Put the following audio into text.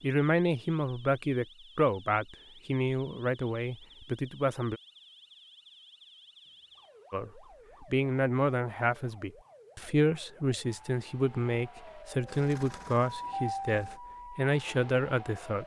It reminded him of Blacky the Crow, but he knew right away that it was unbelievable, being not more than half as big. The fierce resistance he would make certainly would cause his death, and I shudder at the thought.